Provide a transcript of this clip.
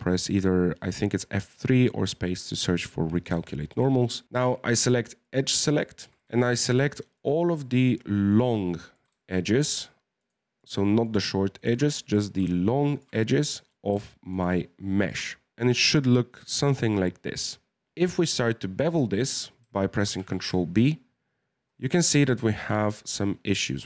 press either, I think it's F3 or space to search for recalculate normals. Now I select edge select and I select all of the long edges. So not the short edges, just the long edges of my mesh. And it should look something like this. If we start to bevel this by pressing Ctrl B, you can see that we have some issues.